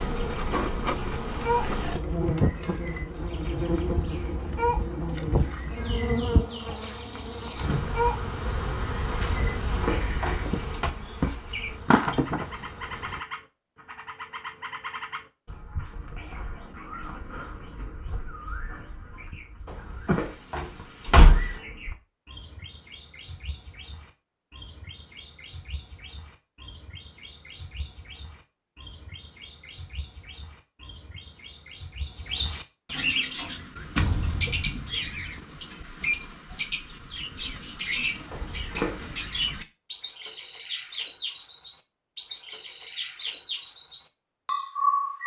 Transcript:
(no speech)